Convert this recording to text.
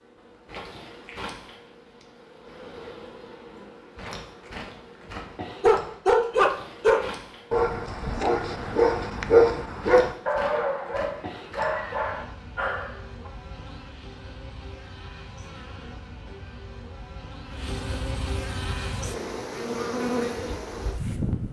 (no speech)